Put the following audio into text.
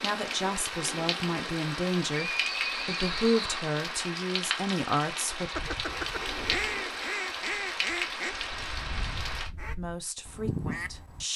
Now that Jasper's love might be in danger, it behooved her to use any arts which most frequent.